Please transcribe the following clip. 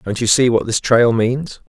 Don't you see what this trail means?